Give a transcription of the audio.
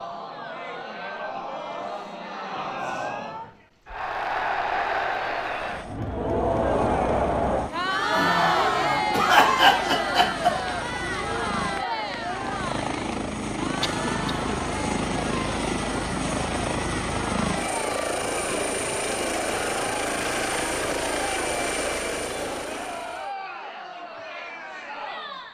(no speech)